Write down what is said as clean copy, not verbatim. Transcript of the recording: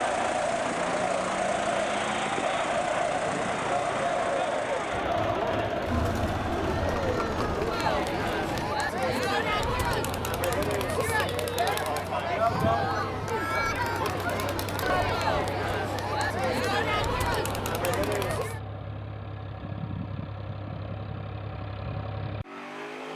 (no speech)